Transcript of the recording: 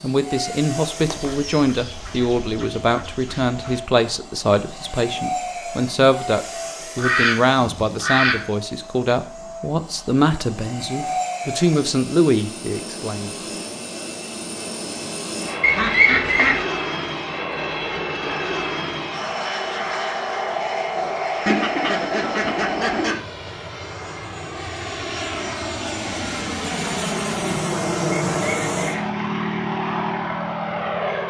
and with this inhospitable rejoinder, the orderly was about to return to his place at the side of his patient, when Servadac, who had been roused by the sound of voices, called out, "What's the matter, Benzu?" "The tomb of St. Louis," he exclaimed.